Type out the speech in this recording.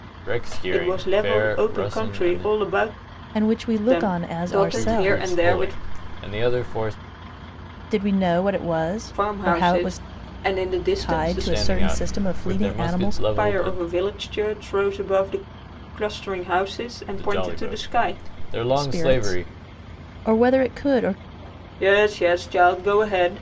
It was level, open country, all about and which we look on as ourselves. Here and there with and the other forest. Did we know what it was, or how it was and in the distance, tied to a certain system of fleeting animals? The spire of a village church rose above the clustering houses and pointed to the sky. Their long slavery. Or whether it could, or... Yes, child, go ahead.